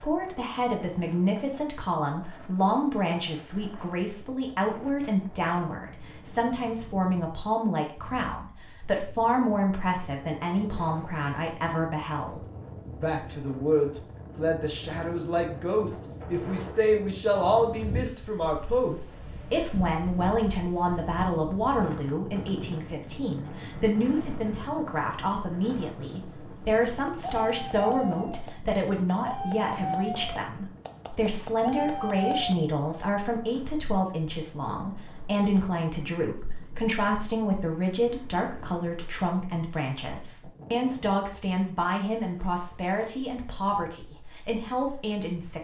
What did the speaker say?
Toward the head of this magnificent column, long branches sweep gracefully outward and downward, sometimes forming a palm-like crown, but far more impressive than any palm crown I ever beheld. Back to the woods fled the shadows like ghosts. If we stay, we shall all be missed from our posts. If when Wellington won the Battle of Waterloo in 1815, the news had been telegraphed off immediately, there are some stars so remote that it would not yet have reached them. Their slender, grayish needles are from 8 to 12 inches long and inclined to droop, contrasting with the rigid, dark-colored trunk and branches. Man's dog stands by him in prosperity and poverty, in health and in sickness.